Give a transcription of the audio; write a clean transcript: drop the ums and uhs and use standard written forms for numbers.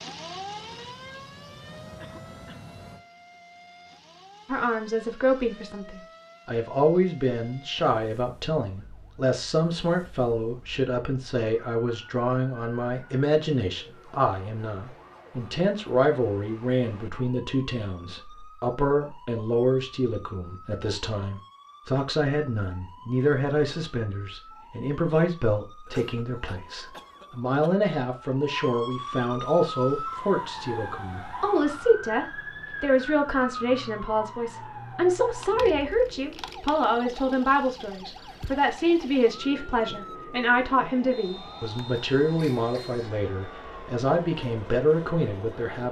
Her arms as if groping for something. I have always been shy about telling, lest some smart fellow should up and say I was drawing on my imagination. I am not. Intense rivalry ran between the two towns, Upper and Lower Steilacoom, at this time. Socks I had none, neither had I suspenders, an improvised belt taking their place. 1.5 miles from the shore we found also Fort Steilacoom. Oh, Lisita! There was real consternation in Paula's voice. I'm so sorry I hurt you. Paula always told him Bible stories, for that seemed to be his chief pleasure, and I taught him to read. Was materially modified later, as I became better acquainted with their habits.